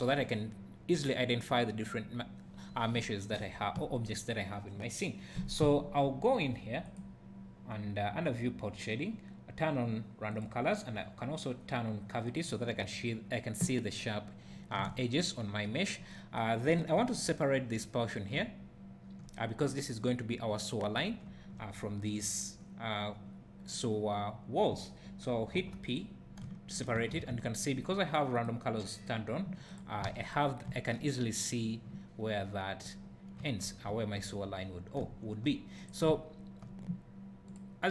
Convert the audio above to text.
so that I can easily identify the different meshes that I have, or objects that I have in my scene. So I'll go in here and under viewport shading, I turn on random colors, and I can also turn on cavity so that I can see the sharp edges on my mesh. Then I want to separate this portion here because this is going to be our sewer line from these sewer walls. So I'll hit P to separate it, and you can see because I have random colors turned on, I can easily see where that ends, where my sewer line would be. So